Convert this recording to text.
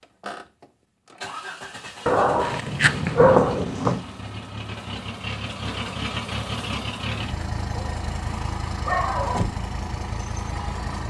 (no speech)